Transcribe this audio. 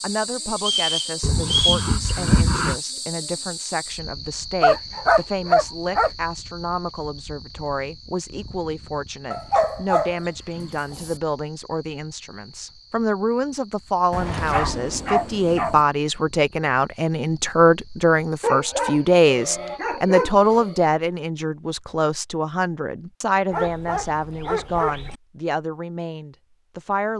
Another public edifice of importance and interest in a different section of the state, the famous Lick Astronomical Observatory, was equally fortunate, no damage being done to the buildings or the instruments. From the ruins of the fallen houses, 58 bodies were taken out and interred during the first few days, and the total of dead and injured was close to 100. The side of Van Ness Avenue was gone. The other remained. The fire